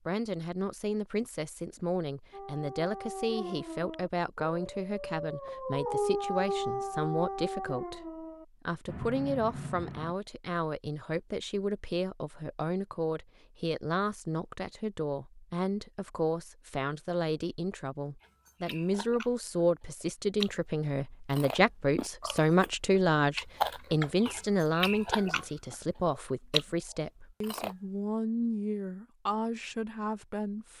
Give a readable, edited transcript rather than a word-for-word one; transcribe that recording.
Brandon had not seen the princess since morning, and the delicacy he felt about going to her cabin made the situation somewhat difficult. After putting it off from hour to hour in hope that she would appear of her own accord, he at last knocked at her door, and, of course, found the lady in trouble. That miserable sword persisted in tripping her, and the jackboots, so much too large, evinced an alarming tendency to slip off with every step. 1 year I should have been